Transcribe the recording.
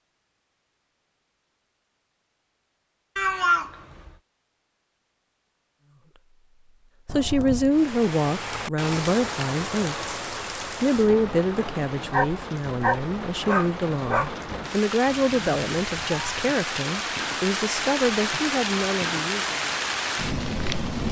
So she resumed her walk round the butterflies' eggs, nibbling a bit of the cabbage leaf now and then as she moved along. In the gradual development of Jeff's character, it was discovered that he had none of the usual